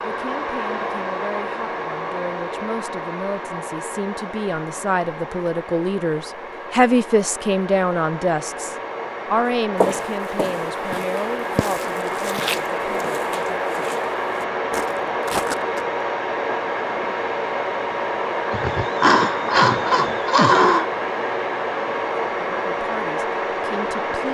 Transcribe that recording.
The campaign became a very hot one, during which most of the militancy seemed to be on the side of the political leaders. Heavy fists came down on desks. Our aim in this campaign was primarily to call for the attention of the public. Parties came to plead